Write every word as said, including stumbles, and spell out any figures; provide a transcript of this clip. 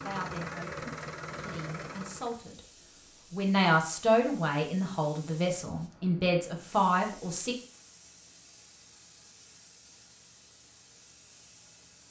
They are then opened, cleaned, and salted, when they are stowed away in the hold of the vessel, in beds of five or six